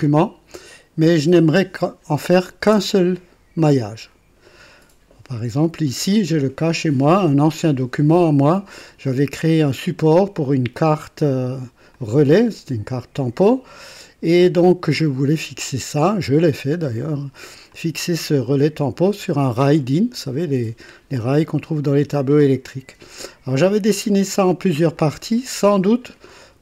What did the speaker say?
documents, mais je n'aimerais en faire qu'un seul maillage. Par exemple, ici, j'ai le cas chez moi, un ancien document à moi. J'avais créé un support pour une carte relais, c'était une carte tempo, et donc je voulais fixer ça, je l'ai fait d'ailleurs, fixer ce relais tempo sur un rail DIN, vous savez, les rails qu'on trouve dans les tableaux électriques. Alors j'avais dessiné ça en plusieurs parties, sans doute